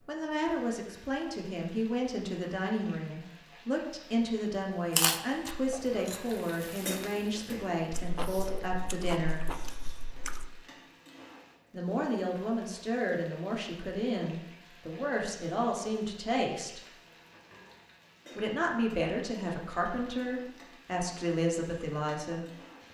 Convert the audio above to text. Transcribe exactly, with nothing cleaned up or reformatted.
When the matter was explained to him, he went into the dining room, looked into the dumbwaiter, untwisted a cord, and arranged the weight, and pulled up the dinner. The more the old woman stirred, and the more she put in, the worse it all seemed to taste. "Would it not be better to have a carpenter?" asked Elizabeth Eliza.